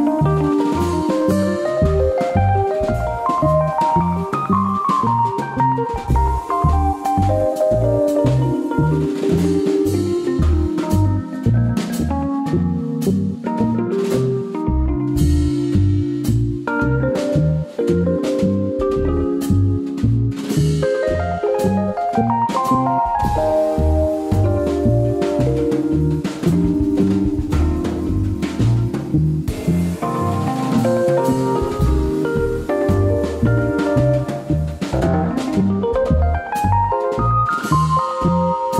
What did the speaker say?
(no speech)